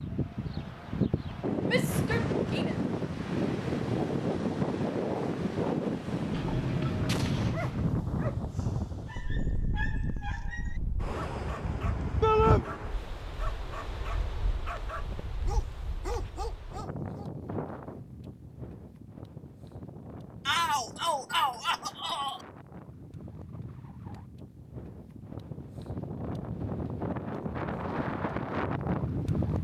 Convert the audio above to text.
Mr. Peanut. Philip! Ow! Ow! Ow! Ow!